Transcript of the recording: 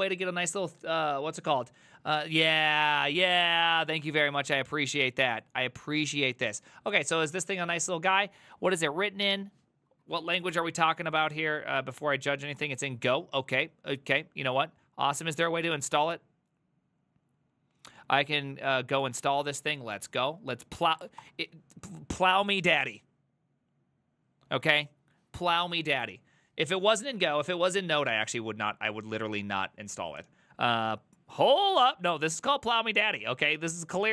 way to get a nice little, what's it called? Yeah, thank you very much. I appreciate that. I appreciate this. Okay, so is this thing a nice little guy? What is it written in? What language are we talking about here before I judge anything? It's in Go. Okay, you know what? Awesome. Is there a way to install it? I can go install this thing. Let's go. Let's plow me daddy. Okay? Plow me daddy. If it wasn't in Go, if it was in Node, I would literally not install it. Hold up. No, this is called Plow Me Daddy, okay? This is clear.